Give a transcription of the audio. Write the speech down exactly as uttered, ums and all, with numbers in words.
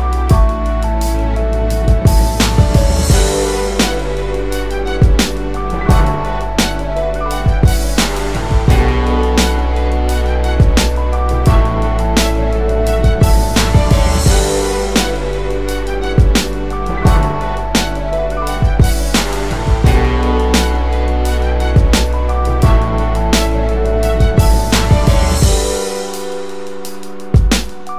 (no speech)